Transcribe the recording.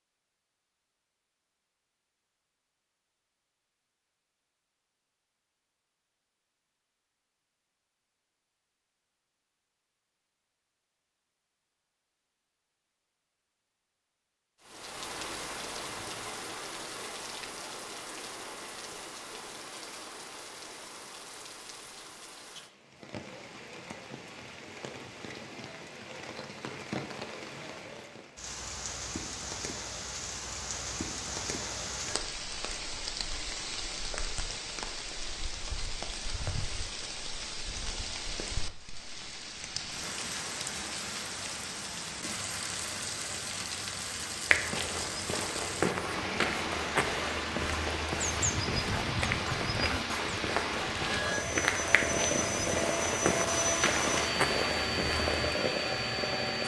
(no speech)